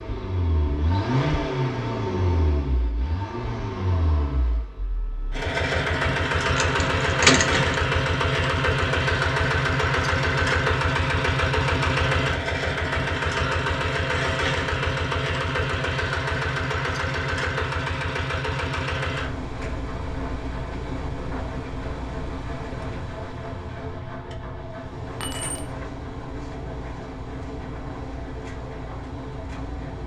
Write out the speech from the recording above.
(no speech)